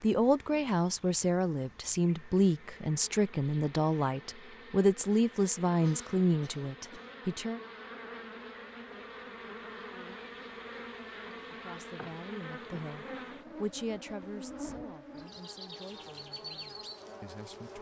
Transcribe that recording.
The old gray house where Sarah lived seemed bleak and stricken in the dull light, with its leafless vines clinging to it. He turned across the valley and up the hill, which he had traversed so often and so joyfully in the morning.